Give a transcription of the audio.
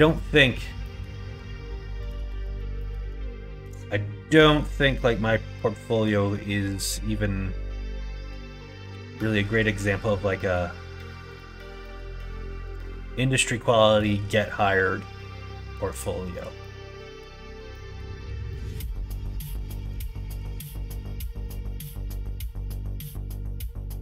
don't think like my portfolio is even really a great example of like a industry quality get hired portfolio.